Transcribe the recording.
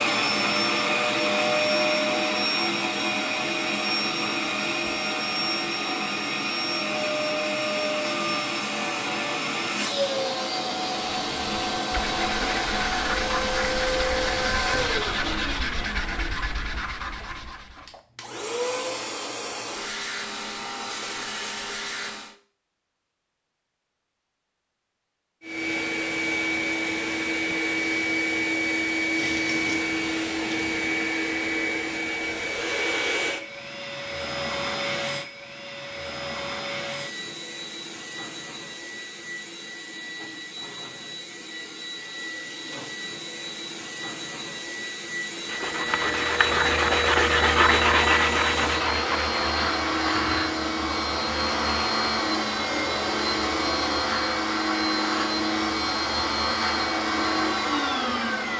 (no speech)